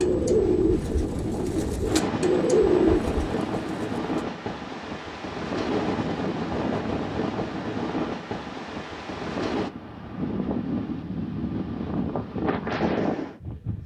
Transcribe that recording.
(no speech)